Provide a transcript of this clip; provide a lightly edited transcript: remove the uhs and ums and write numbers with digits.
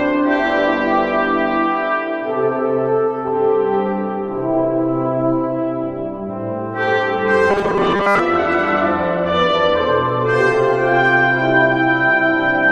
(no speech)